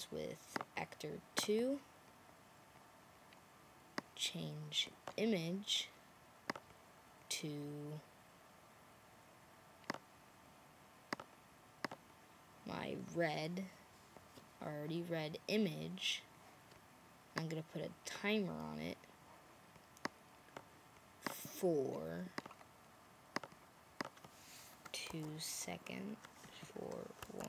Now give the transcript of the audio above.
with actor 2, change image to my already red image. I'm going to put a timer on it for 2 seconds for 1,